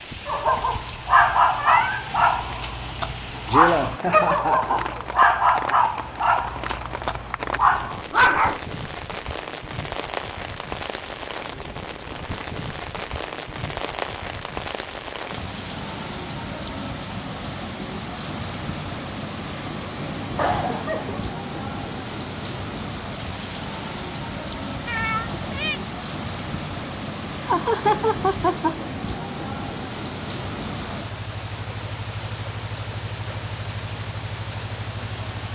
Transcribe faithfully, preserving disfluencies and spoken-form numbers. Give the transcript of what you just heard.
Gila.